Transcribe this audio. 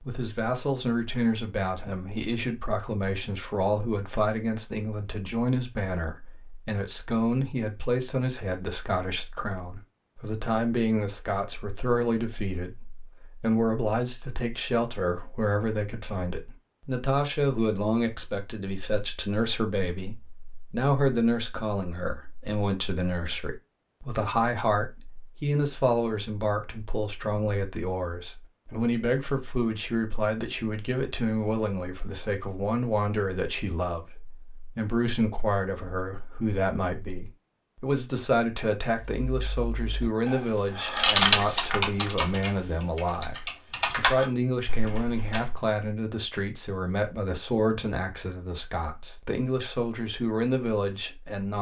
With his vassals and retainers about him, he issued proclamations for all who would fight against England to join his banner, and at Scone he had placed on his head the Scottish crown. For the time being the Scots were thoroughly defeated, and were obliged to take shelter wherever they could find it. Natasha, who had long expected to be fetched to nurse her baby, now heard the nurse calling her, and went to the nursery. With a high heart, he and his followers embarked and pulled strongly at the oars. And when he begged for food, she replied that she would give it to him willingly for the sake of one wanderer that she loved, and Bruce inquired of her who that might be. It was decided to attack the English soldiers who were in the village and not to leave a man of them alive. The frightened English came running half-clad into the streets. They were met by the swords and axes of the Scots. The English soldiers who were in the village and not